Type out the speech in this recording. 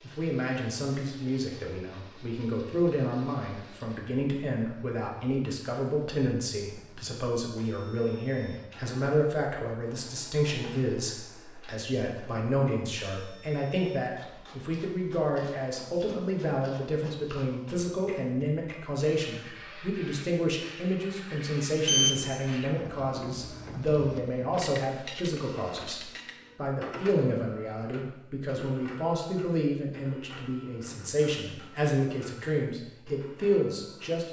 If we imagine some piece of music that we know, we can go through it in our mind from beginning to end without any discoverable tendency to suppose that we are really hearing it. As a matter of fact, however, this distinction is, as yet, by no means sharp, and I think that if we could regard as ultimately valid the difference between physical and mnemic causation, we could distinguish images from sensations as having mnemic causes, though they may also have physical causes, by the feeling of unreality, because when we falsely believe an image to be a sensation, as in the case of dreams, it feels just